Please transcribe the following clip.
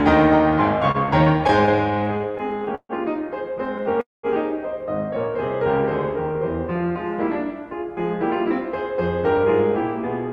(no speech)